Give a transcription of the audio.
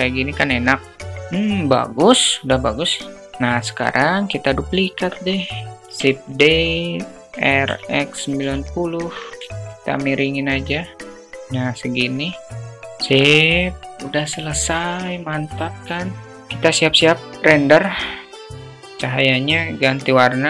kayak gini kan enak. Bagus, udah bagus. Nah, sekarang kita duplikat deh. Shift D, RX90, kita miringin aja. Nah, segini. Sip, udah selesai, mantap kan. Kita siap-siap render. Cahayanya ganti warna.